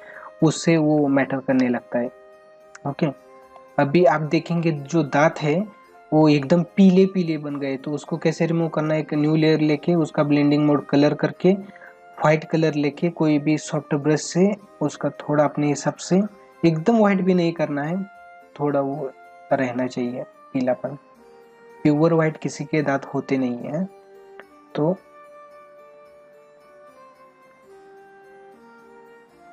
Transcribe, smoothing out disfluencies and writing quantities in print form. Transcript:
उससे वो मैटर करने लगता है। ओके, अभी आप देखेंगे जो दांत है वो एकदम पीले पीले बन गए, तो उसको कैसे रिमूव करना है, एक न्यू लेयर लेके उसका ब्लेंडिंग मोड कलर करके व्हाइट कलर लेके कोई भी सॉफ्ट ब्रश से उसका थोड़ा अपने हिसाब से, एकदम व्हाइट भी नहीं करना है, थोड़ा वो रहना चाहिए पीलापन, प्योर व्हाइट किसी के दांत होते नहीं है। तो